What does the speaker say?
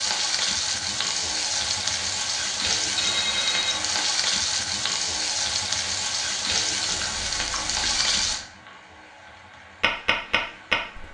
(no speech)